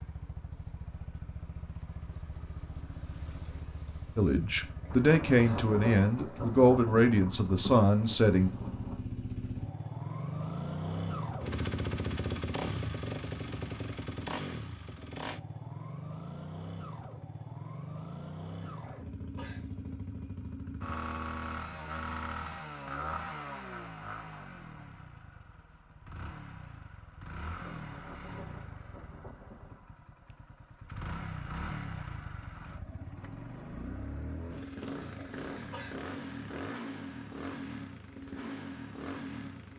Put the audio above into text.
Village. The day came to an end, the golden radiance of the sun setting